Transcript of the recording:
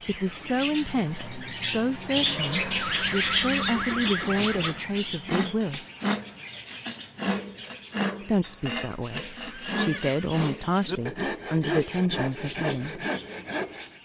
It was so intent, so searching, yet so utterly devoid of a trace of goodwill. "Don't speak that way," she said almost harshly, under the tension of her feelings.